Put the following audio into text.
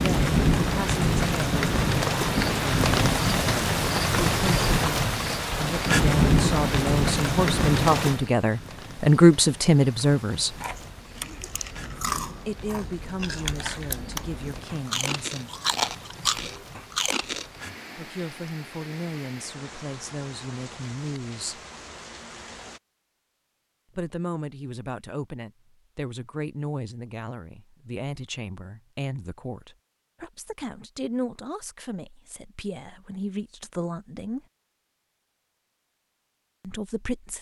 Saw below some horsemen talking together, and groups of timid observers. It ill becomes you, monsieur, to give your king a ransom. Procure for him 40 millions to replace those you make him lose. But at the moment he was about to open it, there was a great noise in the gallery, the antechamber, and the court. Perhaps the Count did not ask for me, said Pierre when he reached the landing. Of the prince's